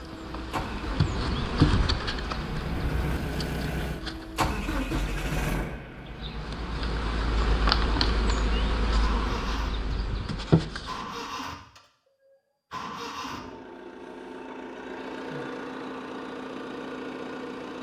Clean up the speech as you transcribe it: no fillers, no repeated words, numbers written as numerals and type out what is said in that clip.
(no speech)